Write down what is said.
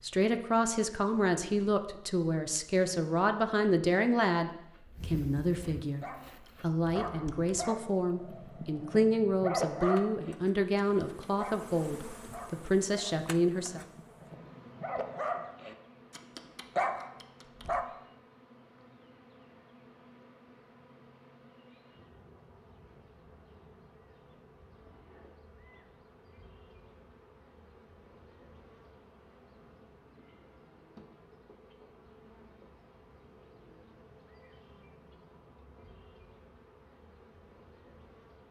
Straight across his comrades he looked, to where, scarce a rod behind the daring lad, came another figure, a light and graceful form, in clinging robes of blue and undergown of cloth of gold, the Princess Chatelaine herself.